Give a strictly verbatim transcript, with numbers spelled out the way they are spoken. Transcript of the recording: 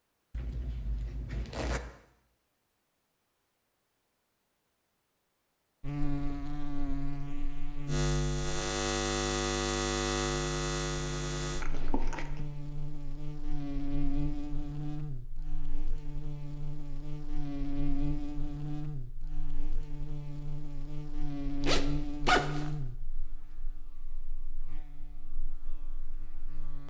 (no speech)